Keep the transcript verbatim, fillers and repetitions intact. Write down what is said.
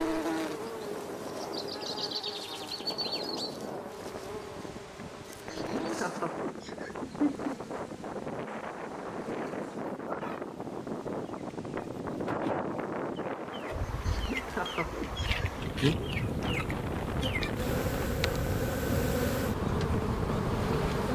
(no speech)